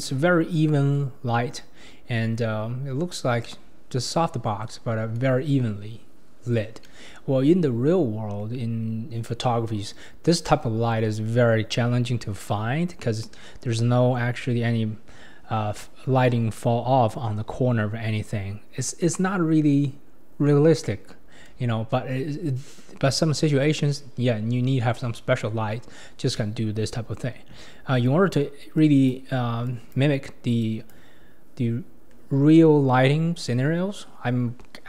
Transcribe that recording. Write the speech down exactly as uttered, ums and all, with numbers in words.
It's a very even light, and um, it looks like just softbox, but uh, very evenly lit. Well, in the real world, in in photography, this type of light is very challenging to find because there's no actually any uh, lighting fall off on the corner of anything. It's it's not really realistic, you know. But it, it, but some situations, yeah, you need to have some special light just can do this type of thing. Uh, in order to really um, mimic the the real lighting scenarios, I'm